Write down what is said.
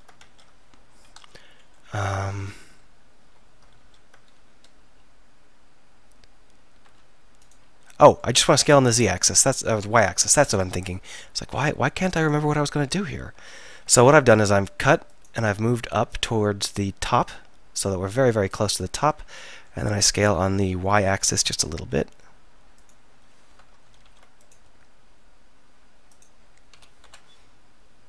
Oh, I just want to scale on the z-axis. That's the y-axis. That's what I'm thinking. It's like, why can't I remember what I was going to do here? So what I've done is I've cut and I've moved up towards the top so that we're very, very close to the top. And then I scale on the y-axis just a little bit.